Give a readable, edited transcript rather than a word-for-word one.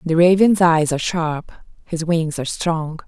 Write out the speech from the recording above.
The raven's eyes are sharp, his wings are strong.